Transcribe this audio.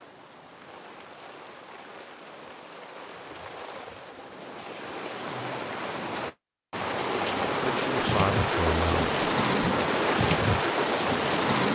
Thank you, Simon, for allowing me to speak.